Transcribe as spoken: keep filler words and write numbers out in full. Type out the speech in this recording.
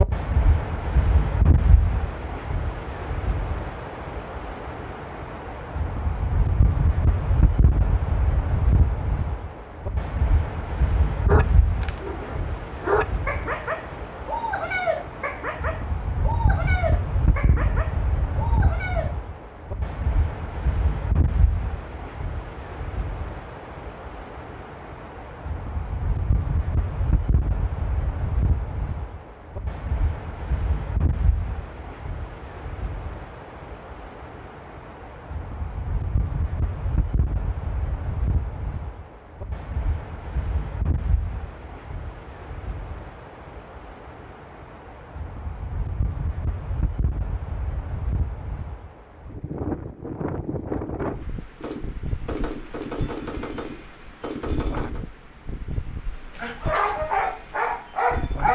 (no speech)